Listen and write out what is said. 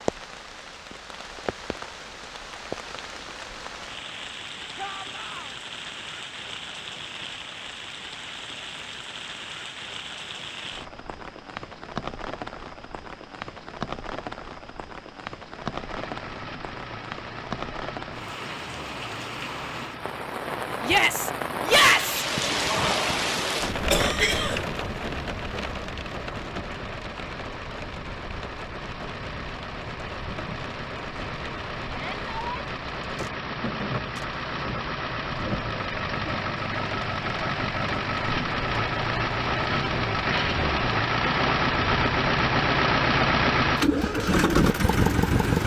Yes! Yes!